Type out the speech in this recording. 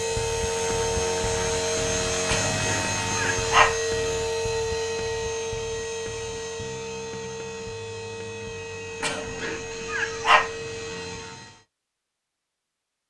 (no speech)